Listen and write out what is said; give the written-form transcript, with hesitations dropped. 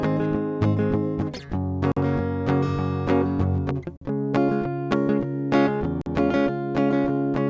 (no speech)